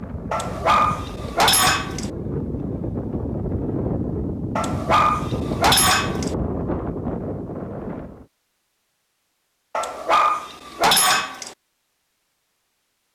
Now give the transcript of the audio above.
(no speech)